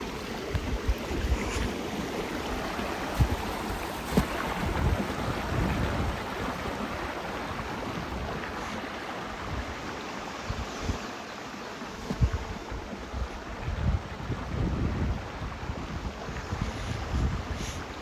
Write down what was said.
(no speech)